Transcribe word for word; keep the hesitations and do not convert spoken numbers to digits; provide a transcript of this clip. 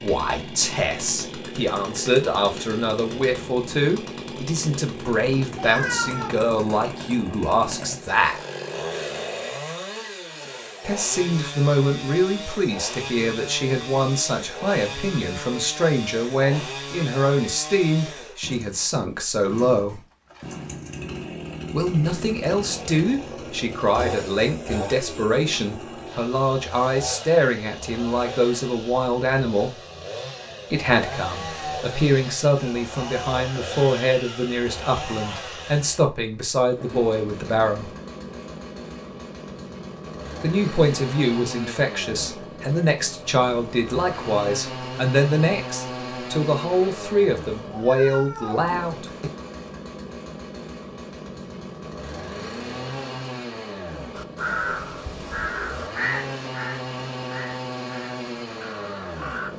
"Why, Tess," he answered after another whiff or two, "it isn't a brave, bouncing girl like you who asks that." Tess seemed for the moment really pleased to hear that she had won such high opinion from a stranger when, in her own esteem, she had sunk so low. "Will nothing else do?" she cried at length in desperation, her large eyes staring at him like those of a wild animal. It had come, appearing suddenly from behind the forehead of the nearest upland, and stopping beside the boy with the barrow. The new point of view was infectious, and the next child did likewise, and then the next, till the whole three of them wailed loud.